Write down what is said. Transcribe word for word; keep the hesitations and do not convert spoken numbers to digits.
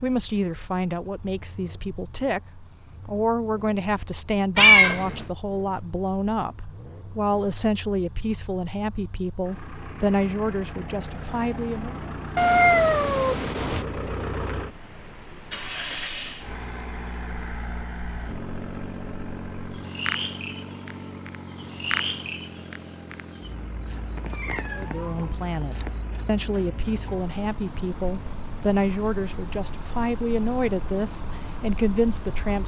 We must either find out what makes these people tick, or we're going to have to stand by and watch the whole lot blown up. While essentially a peaceful and happy people, the Nyjorders were justifiably their own planet. Essentially a peaceful and happy people, the Nyjorders were justifiably annoyed at this and convinced the tramps